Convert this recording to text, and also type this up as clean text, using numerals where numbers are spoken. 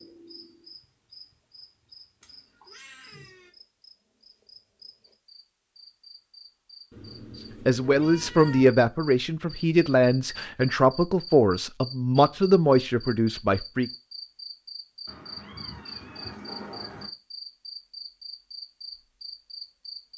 as well as from the evaporation from heated lands and tropical forests of much of the moisture produced by